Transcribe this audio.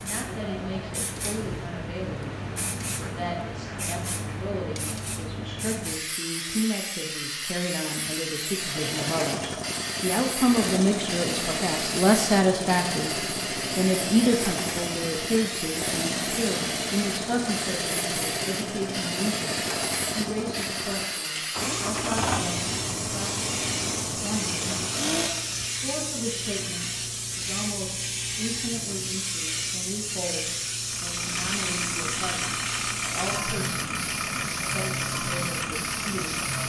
Not that it makes it totally unavailable. That flexibility is restricted to team activities carried on under the supervision of others. The outcome of the mixture is perhaps less satisfactory than if either principle were adhered to and considered. In discussing such education and research, he raised the question of force of the statement is almost infinitely increased when we hold and nominate the apartment all persons such as the